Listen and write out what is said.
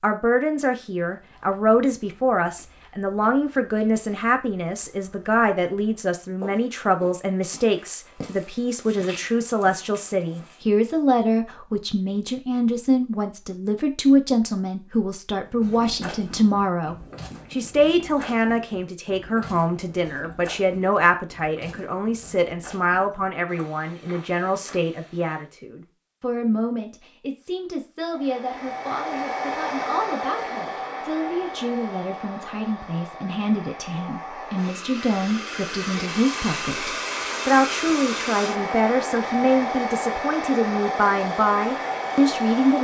Our burdens are here, our road is before us, and the longing for goodness and happiness is the guide that leads us through many troubles and mistakes to the peace which is a true celestial city. Here is a letter which Major Anderson once delivered to a gentleman who will start for Washington tomorrow. She stayed till Hannah came to take her home to dinner, but she had no appetite and could only sit and smile upon everyone in a general state of beatitude. For a moment it seemed to Sylvia that her father had forgotten all about her. Sylvia drew the letter from its hiding place and handed it to him, and Mr. Doane slipped it into his pocket. "But I'll truly try to be better, so he mayn't be disappointed in me by and by." Finished reading the